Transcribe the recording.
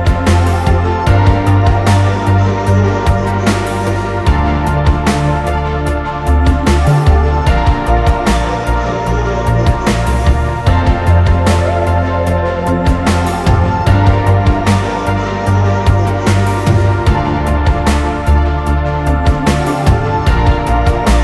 (no speech)